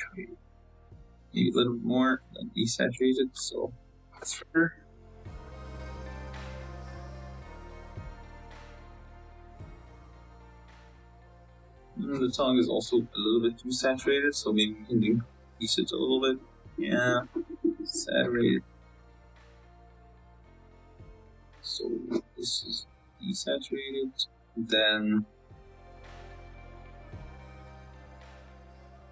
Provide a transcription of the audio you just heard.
maybe a little bit more than desaturated, so that's fair. The tongue is also a little bit too saturated, so maybe we can increase it a little bit. Yeah, saturated. So this is desaturated. Then